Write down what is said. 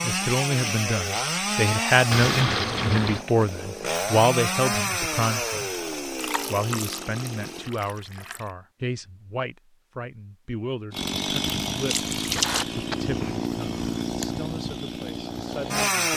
This could only have been done. They had no interest in him before then, while they held him at the crime scene. While he was spending that 2 hours in the car, Jason, white, frightened, bewildered, touched his lips with the tip of his tongue. The stillness of the place suddenly